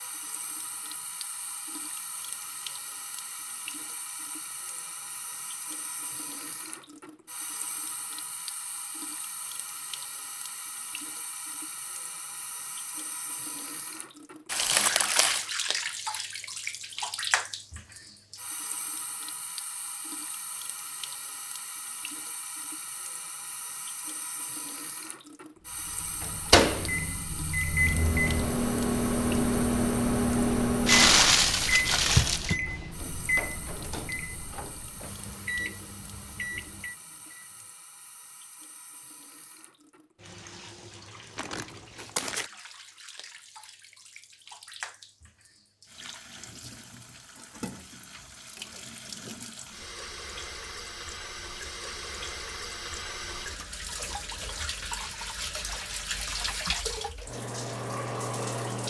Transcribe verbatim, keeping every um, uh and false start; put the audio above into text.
(no speech)